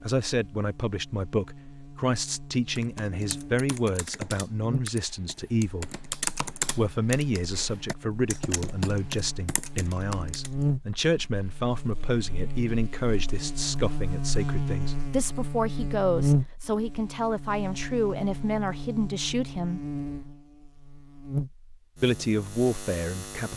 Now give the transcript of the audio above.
As I said when I published my book, Christ's teaching and his very words about non-resistance to evil were for many years a subject for ridicule and low jesting in my eyes. And churchmen, far from opposing it, even encouraged this scoffing at sacred things. This before he goes, so he can tell if I am true and if men are hidden to shoot him. Ability of warfare and